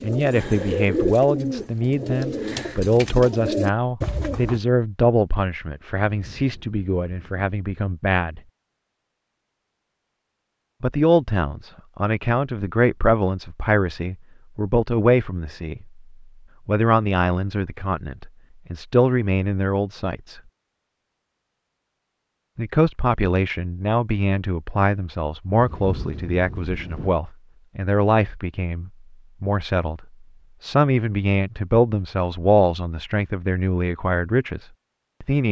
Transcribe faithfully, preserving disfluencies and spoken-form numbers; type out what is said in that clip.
And yet if they behaved well against the Mede then, but ill towards us now, they deserve double punishment for having ceased to be good and for having become bad. But the old towns, on account of the great prevalence of piracy, were built away from the sea, whether on the islands or the continent, and still remain in their old sites. The coast population now began to apply themselves more closely to the acquisition of wealth, and their life became more settled. Some even began to build themselves walls on the strength of their newly acquired riches. Athenians